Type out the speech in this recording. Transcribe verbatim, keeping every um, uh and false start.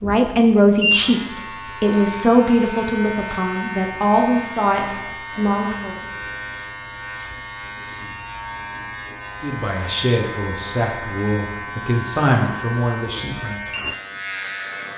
ripe and rosy-cheeked. It was so beautiful to look upon that all who saw it longed for it. Stood by a shed full of sacked wool, a consignment from one of the shipwreck.